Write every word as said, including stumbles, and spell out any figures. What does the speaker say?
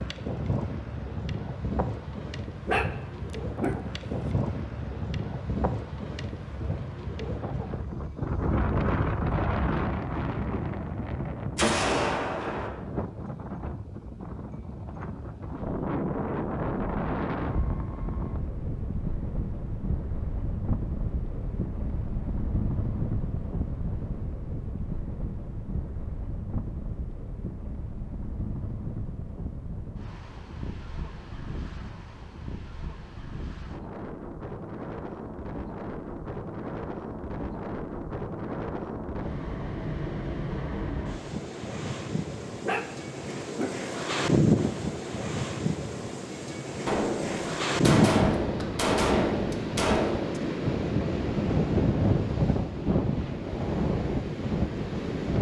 (no speech)